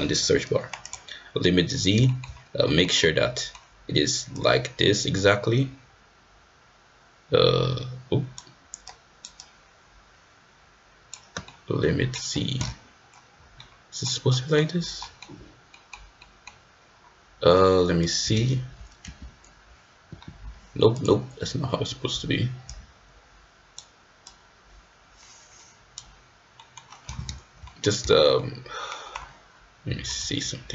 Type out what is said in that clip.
on this search bar. Limit Z, make sure that it is like this exactly. Limit Z. Is it supposed to be like this? Let me see. Nope, that's not how it's supposed to be. Just let me see something.